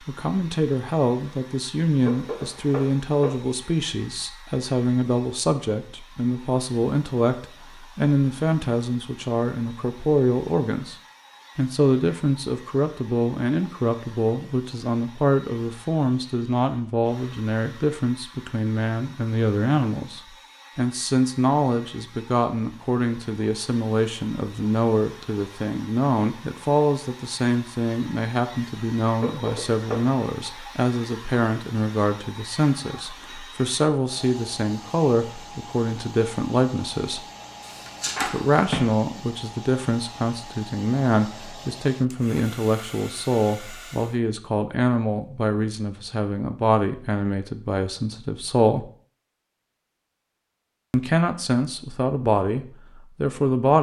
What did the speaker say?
The commentator held that this union is through the intelligible species, as having a double subject, in the possible intellect, and in the phantasms which are in the corporeal organs. And so the difference of corruptible and incorruptible, which is on the part of the forms, does not involve a generic difference between man and the other animals. And since knowledge is begotten according to the assimilation of the knower to the thing known, it follows that the same thing may happen to be known by several knowers, as is apparent in regard to the senses, for several see the same color according to different likenesses. But rational, which is the difference constituting man, is taken from the intellectual soul, while he is called animal by reason of his having a body animated by a sensitive soul. Man cannot sense without a body, therefore the body